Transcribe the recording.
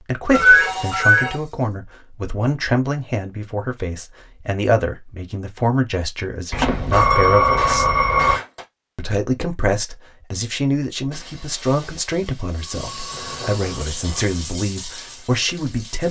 and quit, then shrunk into a corner with one trembling hand before her face and the other making the former gesture as if she could not bear a voice. Tightly compressed, as if she knew that she must keep a strong constraint upon herself. I write what I sincerely believe, or she would be